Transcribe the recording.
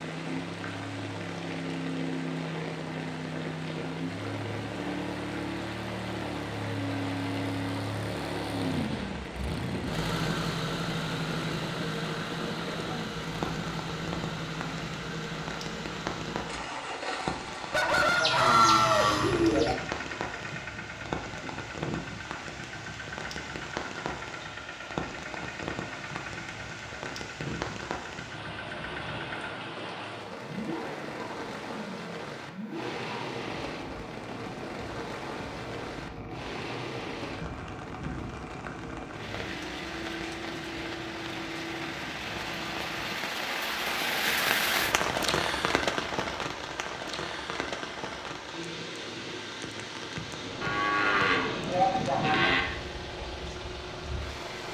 (no speech)